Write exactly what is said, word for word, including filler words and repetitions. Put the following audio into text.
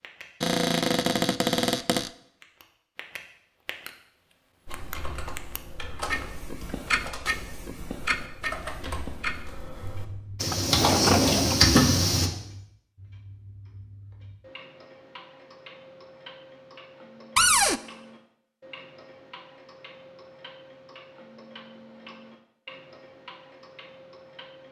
(no speech)